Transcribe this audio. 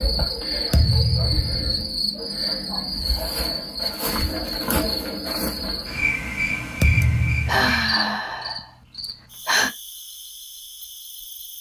(no speech)